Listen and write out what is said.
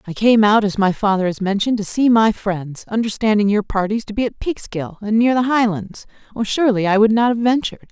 I came out, as my father has mentioned, to see my friends, understanding your parties to be at Peekskill and near the Highlands, or surely I would not have ventured.